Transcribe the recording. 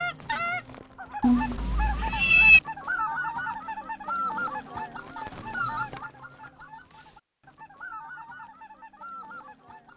(no speech)